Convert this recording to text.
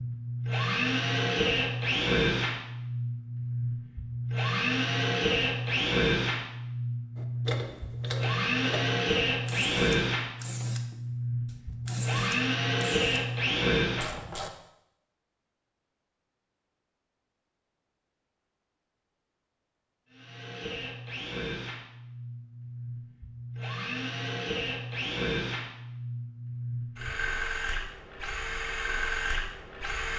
(no speech)